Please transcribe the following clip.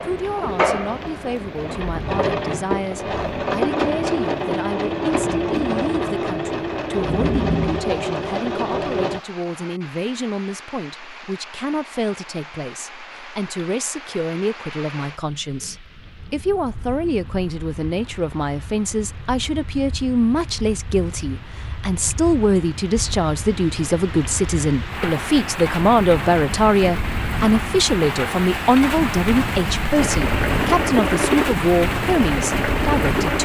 Could your answer not be favourable to my ardent desires, I declare to you that I will instantly leave the country to avoid the imputation of having cooperated towards an invasion on this point, which cannot fail to take place, and to rest secure in the acquittal of my conscience. If you are thoroughly acquainted with the nature of my offences, I should appear to you much less guilty, and still worthy to discharge the duties of a good citizen. Lafitte, the commander of Barataria, an official letter from the Honourable W.H. Percy, captain of the sloop of war Hermes, directed